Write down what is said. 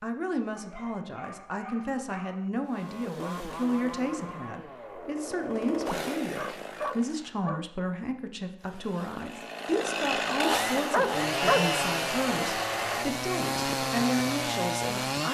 I really must apologize. I confess I had no idea what peculiar taste it had. It certainly is peculiar. Mrs. Chalmers put her handkerchief up to her eyes. It's got all sorts of things inside hers. The date and the initials of